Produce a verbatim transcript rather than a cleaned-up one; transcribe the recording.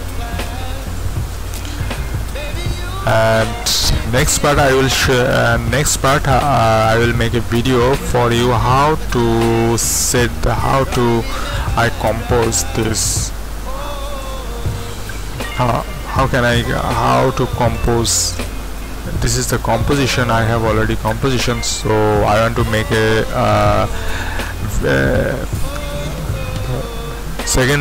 And next part I will share uh, next part uh, I will make a video for you how to set the, how to I compose this, how, how can I how to compose. This is the composition. I have already composition, so I want to make a uh, uh, second